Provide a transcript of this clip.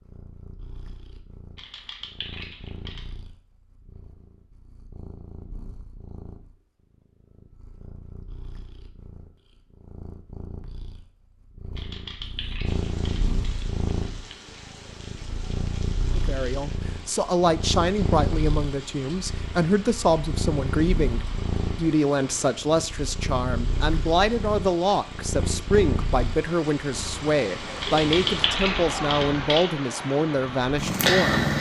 Burial, saw a light shining brightly among the tombs, and heard the sobs of someone grieving. Beauty lent such lustrous charm, and blighted are the locks of spring by bitter winter's sway. Thy naked temples now in baldness mourn their vanished form,